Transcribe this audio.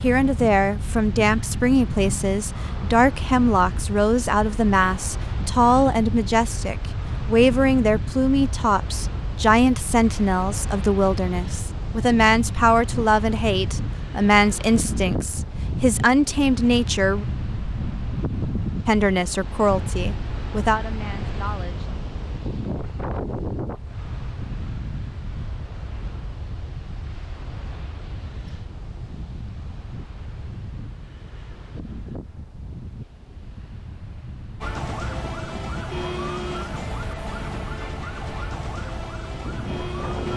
Here and there, from damp, springy places, dark hemlocks rose out of the mass, tall and majestic, wavering their plumy tops, giant sentinels of the wilderness. With a man's power to love and hate, a man's instincts, his untamed nature, tenderness or cruelty, without a man's knowledge.